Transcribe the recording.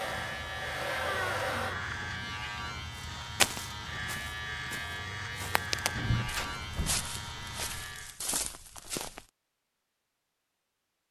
(no speech)